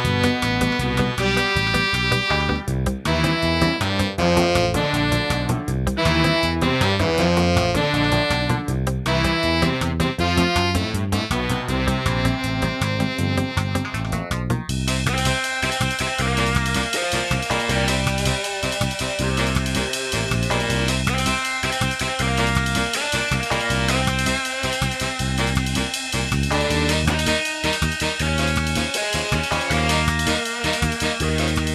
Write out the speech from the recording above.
(no speech)